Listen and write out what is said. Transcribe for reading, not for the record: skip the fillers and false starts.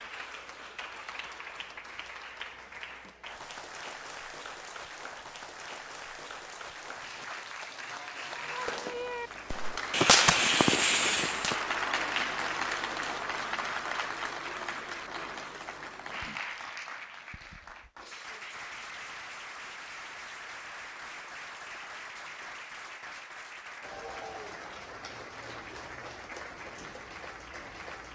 (no speech)